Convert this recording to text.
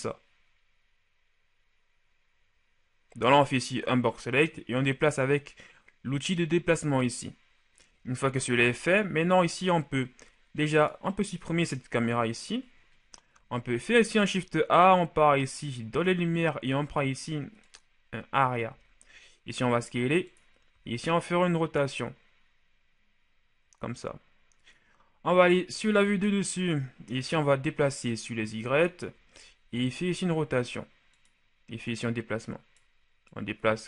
Dans là, on fait ici un box select et on déplace avec l'outil de déplacement ici. Une fois que cela est fait, maintenant ici on peut supprimer cette caméra ici. On peut faire ici un Shift A, on part ici dans les lumières et on prend ici un area. Ici on va scaler. Ici on va faire une rotation. Comme ça. On va aller sur la vue de dessus. Ici on va déplacer sur les Y. Et il fait ici une rotation. Il fait ici un déplacement. On déplace